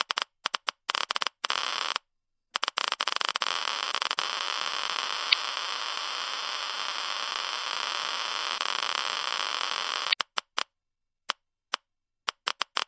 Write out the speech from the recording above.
(no speech)